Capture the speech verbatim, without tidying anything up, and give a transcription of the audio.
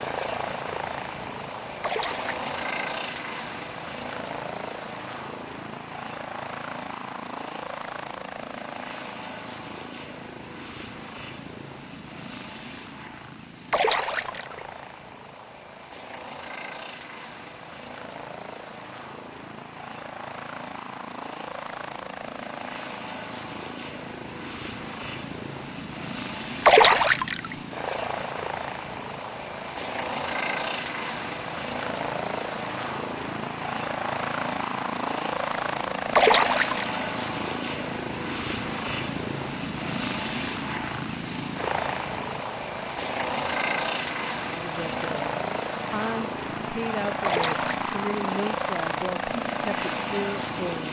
Hans paid out the rate, committing no slack, while Pete kept it clear for